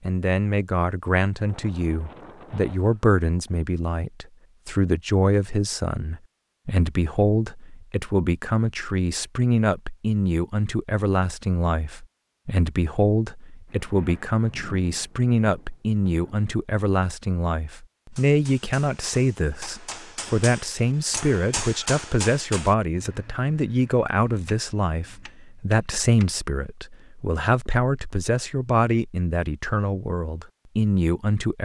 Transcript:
And then may God grant unto you that your burdens may be light through the joy of his Son. And behold, it will become a tree springing up in you unto everlasting life. And behold, it will become a tree springing up in you unto everlasting life. Nay, ye cannot say this, for that same Spirit which doth possess your bodies at the time that ye go out of this life, that same Spirit will have power to possess your body in that eternal world, in you unto